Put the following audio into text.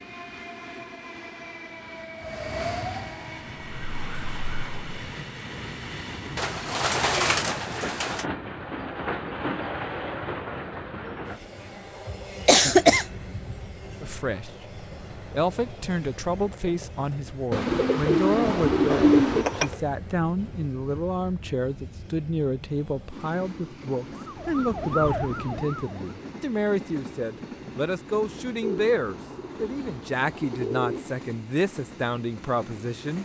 Fresh. Elphick turned a troubled face on his ward. When Dora was ready, she sat down in the little armchair that stood near a table piled with books, and looked about her contentedly. Mr. Merrithew said, "Let us go shooting bears." But even Jackie did not second this astounding proposition.